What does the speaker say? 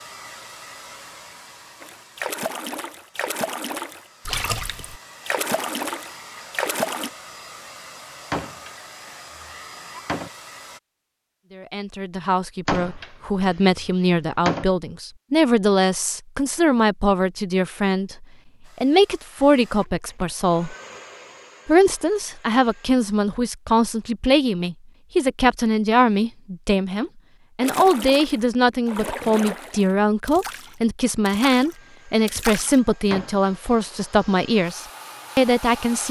There entered the housekeeper, who had met him near the outbuildings. Nevertheless, consider my poverty, dear friend, and make it 40 kopecks per soul. For instance, I have a kinsman who is constantly plaguing me. He's a captain in the army, damn him, and all day he does nothing but call me dear uncle, and kiss my hand, and express sympathy until I'm forced to stop my ears. That I can see